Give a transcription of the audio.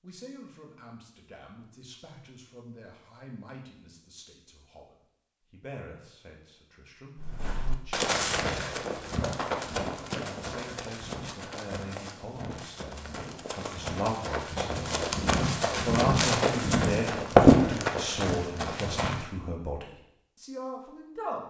We sailed from Amsterdam with dispatches from their high mightiness the States of Holland. He beareth, said Sir Tristram, much and same places that there may be Hollanders as this Launcelot is saying, for Arthur he is dead, and the sword and the thrusting through her body. Is he awfully dull?